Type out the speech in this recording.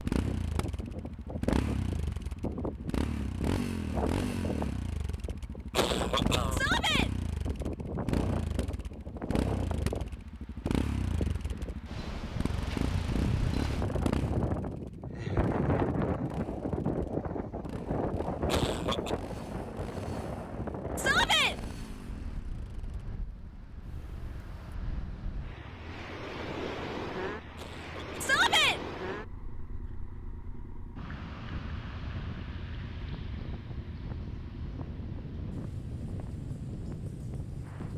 (no speech)